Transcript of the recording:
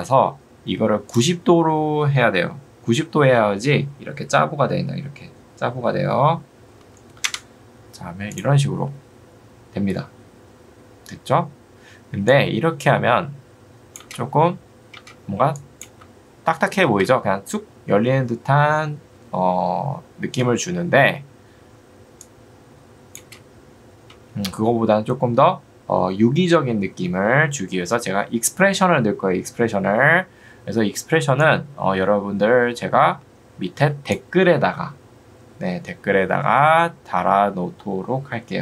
그래서 이거를 90도로 해야 돼요. 90도 해야지 이렇게 짜부가 된다. 이렇게 짜부가 돼요. 다음에 이런 식으로 됩니다. 됐죠? 근데 이렇게 하면 조금 뭔가 딱딱해 보이죠? 그냥 쑥 열리는 듯한 느낌을 주는데 그거보다는 조금 더 유기적인 느낌을 주기 위해서 제가 익스프레션을 넣을 거예요. 익스프레션을. 그래서 익스프레션은 여러분들 제가 밑에 댓글에다가 댓글에다가 달아 놓도록 할게요.